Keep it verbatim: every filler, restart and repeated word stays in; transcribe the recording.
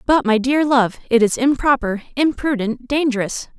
But, my dear love, it is improper, imprudent, dangerous.